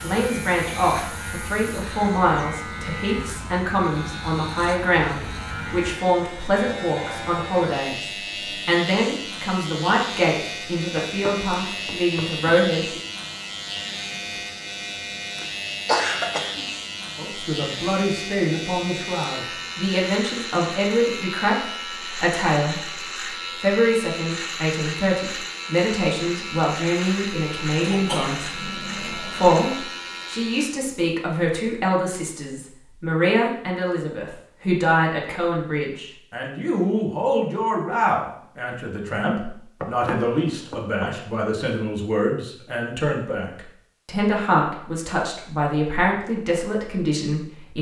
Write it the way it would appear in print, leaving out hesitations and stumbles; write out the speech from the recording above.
Lanes branch off for 3 or 4 miles to heaths and commons on the higher ground, which formed pleasant walks on holidays. And then comes the white gate into the field path leading to Roe Head, with a bloody stain upon the shroud. The Adventures of Edward de Crack, a Tale, February 2nd, 1830. Meditations while journeying in a Canadian forest. 4. She used to speak of her 2 elder sisters, Maria and Elizabeth, who died at Cowan Bridge. And you hold your row, answered the tramp, not in the least abashed by the sentinel's words, and turned back. Tender heart was touched by the apparently desolate condition